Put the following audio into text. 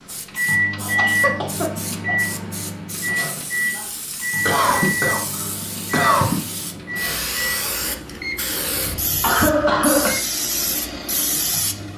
(no speech)